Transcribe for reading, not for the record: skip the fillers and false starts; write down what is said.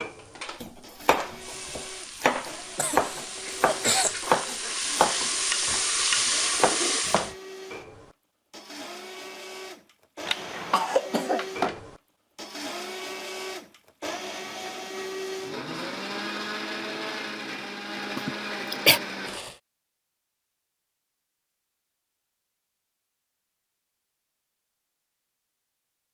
(no speech)